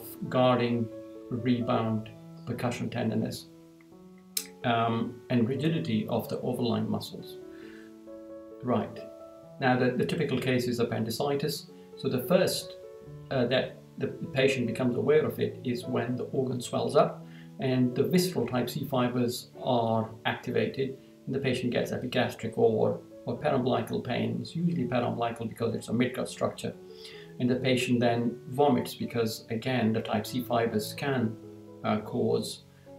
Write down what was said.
guarding rebound percussion tenderness and rigidity of the overlying muscles. Right, now the typical case is appendicitis. So the first that the patient becomes aware of it is when the organ swells up and the visceral type C fibers are activated and the patient gets epigastric or perimbilical pain. It's usually perimbilical because it's a midgut structure, and the patient then vomits because, again, the type C fibers can cause